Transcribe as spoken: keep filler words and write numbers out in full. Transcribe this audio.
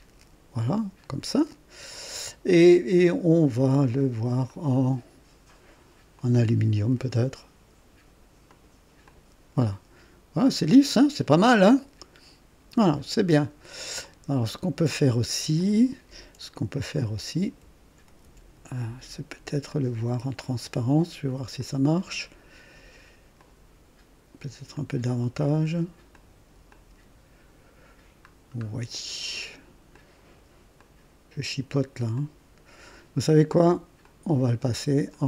Voilà, comme ça. Et, et on va le voir en, en aluminium peut-être. Voilà. Voilà, c'est lisse, hein, c'est pas mal, hein. Voilà, c'est bien. Alors, ce qu'on peut faire aussi, ce qu'on peut faire aussi, euh, c'est peut-être le voir en transparence. Je vais voir si ça marche. Peut-être un peu davantage. Oui. Je chipote là. Hein. Vous savez quoi? On va le passer en